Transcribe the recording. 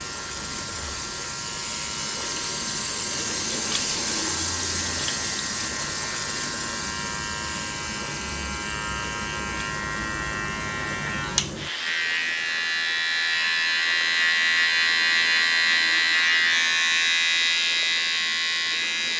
(no speech)